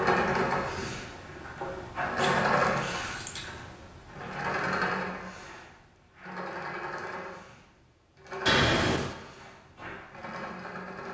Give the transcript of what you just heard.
(no speech)